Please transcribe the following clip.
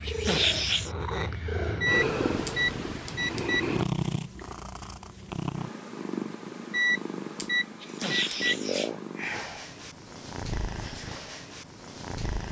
(no speech)